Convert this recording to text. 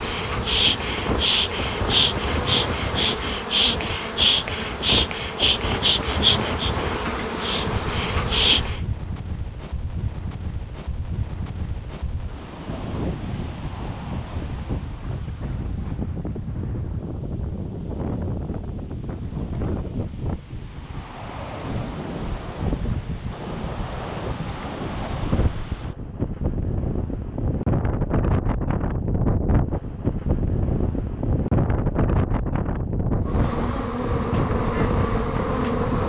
(no speech)